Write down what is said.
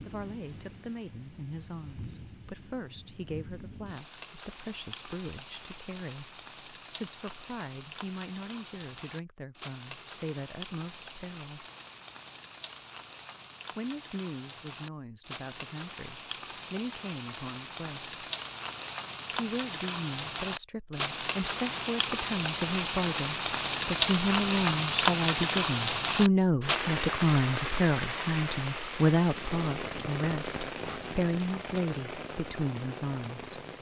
The varlet took the maiden in his arms, but first he gave her the flask with the precious brewage to carry, since for pride he might not endure to drink therefrom, save at utmost peril. When this news was noised about the country, many came upon the quest. He willed be but a stripling, and set forth the terms of his bargain, but to him alone shall I be given, who knows how to climb the perilous mountain without pause or rest, bearing his lady between his arms.